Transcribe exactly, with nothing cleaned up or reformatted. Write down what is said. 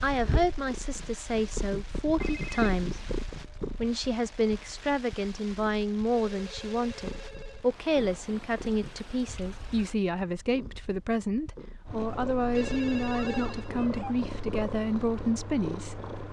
I have heard my sister say so forty times when she has been extravagant in buying more than she wanted, or careless in cutting it to pieces. You see, I have escaped for the present, or otherwise you and I would not have come to grief together in Broughton Spinnies.